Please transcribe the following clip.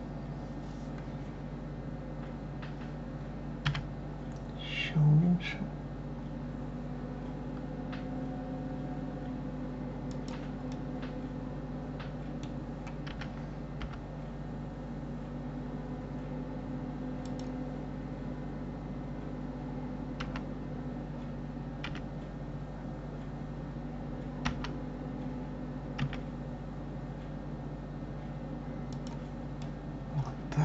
熊市。